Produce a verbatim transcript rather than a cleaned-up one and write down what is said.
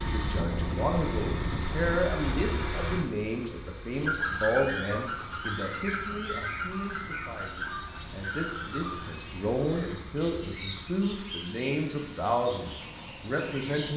Judge long ago, Terra a list of the names of the famous bald men in the history of human society, and this list has grown until it includes the names of thousands, representing